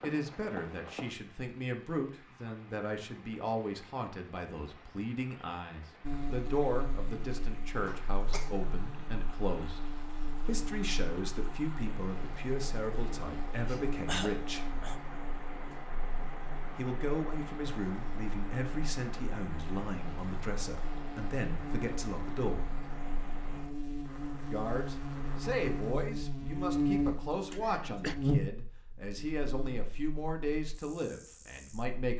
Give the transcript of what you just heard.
It is better that she should think me a brute than that I should be always haunted by those pleading eyes. The door of the distant church house opened and closed. History shows that few people of the pure cerebral type ever became rich. He will go away from his room, leaving every cent he owns lying on the dresser, and then forget to lock the door. Guards, say boys, you must keep a close watch on the kid, as he has only a few more days to live, and might make